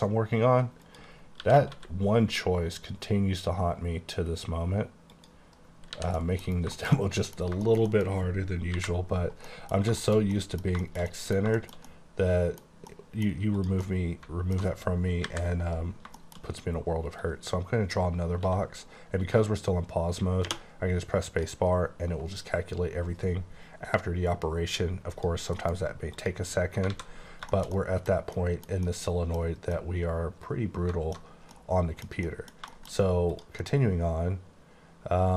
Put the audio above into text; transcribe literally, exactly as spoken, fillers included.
I'm working on, that one choice continues to haunt me to this moment, uh, making this demo just a little bit harder than usual. But I'm just so used to being X-centered that you, you remove me, remove that from me, and um, puts me in a world of hurt. So I'm going to draw another box, and because we're still in pause mode, I can just press space bar and it will just calculate everything after the operation. Of course, sometimes that may take a second, but we're at that point in the solenoid that we are pretty brutal on the computer. So continuing on, um,